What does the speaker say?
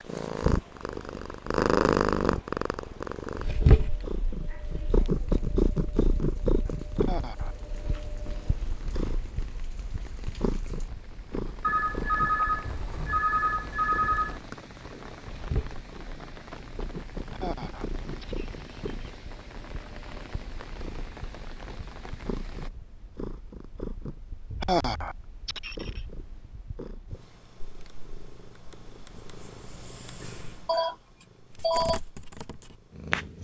(no speech)